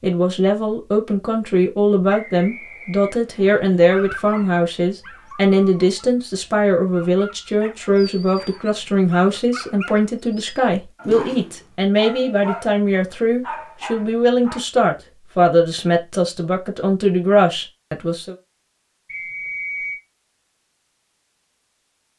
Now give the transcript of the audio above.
It was level, open country all about them, dotted here and there with farmhouses, and in the distance the spire of a village church rose above the clustering houses and pointed to the sky. We'll eat, and maybe by the time we are through, she'll be willing to start. Father de Smet tossed the bucket onto the grass. That was so